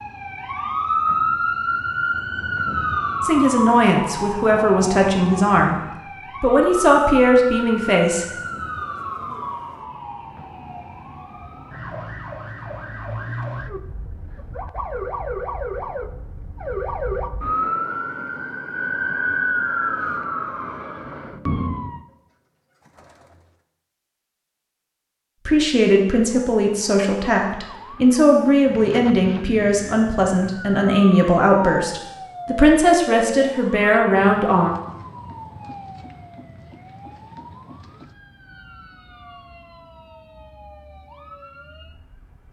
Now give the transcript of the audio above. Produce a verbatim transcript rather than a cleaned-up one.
his annoyance with whoever was touching his arm. But when he saw Pierre's beaming face, appreciated Prince Hippolyte's social tact in so agreeably ending Pierre's unpleasant and unamiable outburst. The princess rested her bare, round arm